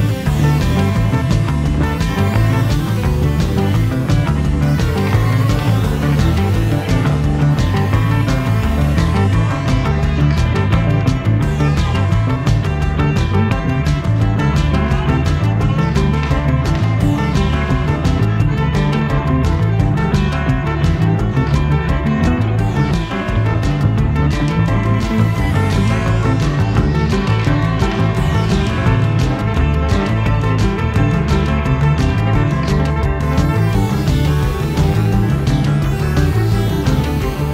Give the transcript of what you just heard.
(no speech)